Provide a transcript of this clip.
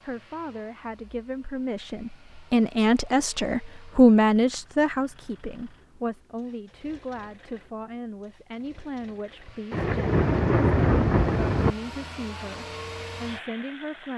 Her father had given permission, and Aunt Esther, who managed the housekeeping, was only too glad to fall in with any plan which pleased Jenny, coming to see her, and sending her friends